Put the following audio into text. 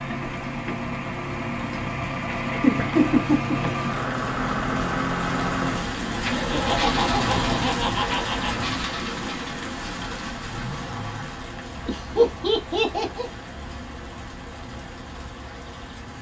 (no speech)